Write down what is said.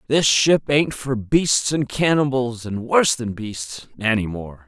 This ship ain't for beasts and cannibals and worse than beasts anymore.